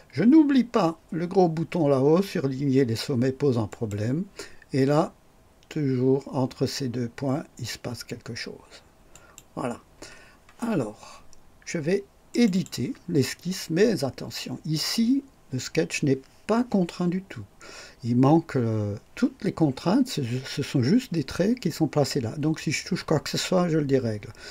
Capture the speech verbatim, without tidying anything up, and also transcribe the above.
Je n'oublie pas le gros bouton là-haut, surligner les sommets pose un problème. Et là, toujours entre ces deux points, il se passe quelque chose. Voilà. Alors, je vais éditer l'esquisse, mais attention, ici, le sketch n'est pas contraint du tout. Il manque euh, toutes les contraintes, ce sont juste des traits qui sont placés là. Donc si je touche quoi que ce soit, je le dérègle.